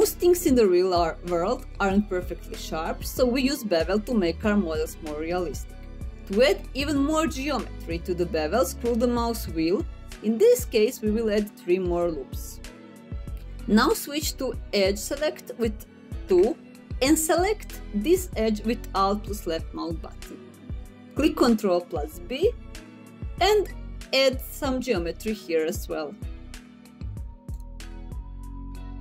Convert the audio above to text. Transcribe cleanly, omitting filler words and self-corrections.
Most things in the real world aren't perfectly sharp, so we use bevel to make our models more realistic. To add even more geometry to the bevel, scroll the mouse wheel. In this case, we will add 3 more loops. Now switch to Edge Select with 2 and select this edge with Alt plus left mouse button. Click Ctrl plus B and add some geometry here as well.